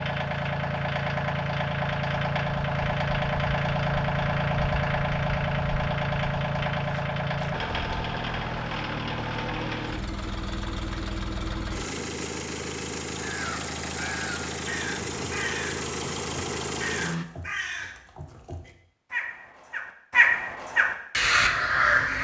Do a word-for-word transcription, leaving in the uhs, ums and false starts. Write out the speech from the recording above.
(no speech)